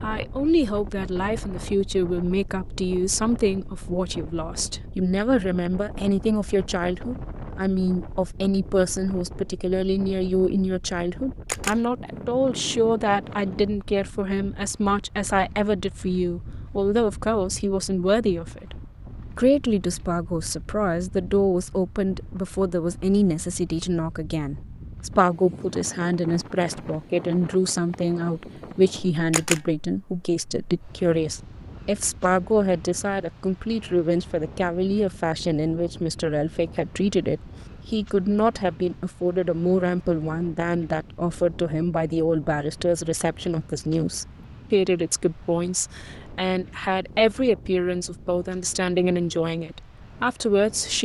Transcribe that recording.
I only hope that life in the future will make up to you something of what you've lost. You never remember anything of your childhood? I mean, of any person who was particularly near you in your childhood? I'm not at all sure that I didn't care for him as much as I ever did for you, although of course he wasn't worthy of it. Greatly to Spargo's surprise, the door was opened before there was any necessity to knock again. Spargo put his hand in his breast pocket and drew something out, which he handed to Brayton, who gazed at it curious. If Spargo had desired a complete revenge for the cavalier fashion in which Mr. Elphick had treated it, he could not have been afforded a more ample one than that offered to him by the old barrister's reception of this news. He hated its good points, and had every appearance of both understanding and enjoying it. Afterwards, she